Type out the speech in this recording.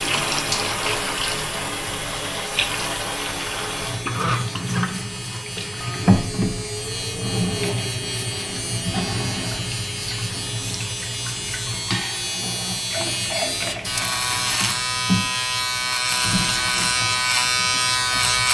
(no speech)